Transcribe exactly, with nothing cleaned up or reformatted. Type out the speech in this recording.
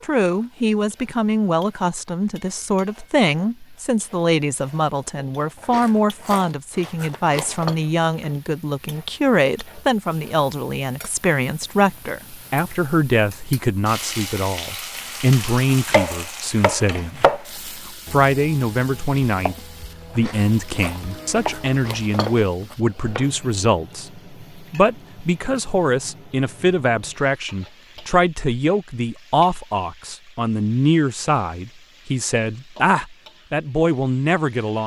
True, he was becoming well accustomed to this sort of thing, since the ladies of Muddleton were far more fond of seeking advice from the young and good-looking curate than from the elderly and experienced rector. After her death, he could not sleep at all, and brain fever soon set in. Friday, November twenty-ninth, the end came. Such energy and will would produce results. But because Horace, in a fit of abstraction, tried to yoke the off ox on the near side, he said, "Ah, that boy will never get along